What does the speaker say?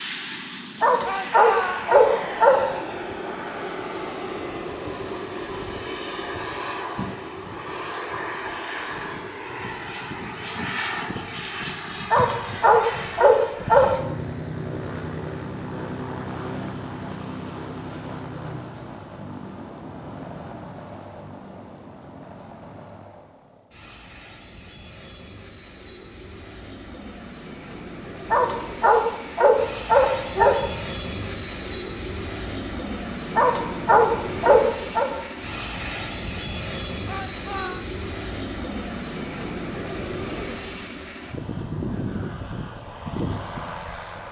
(no speech)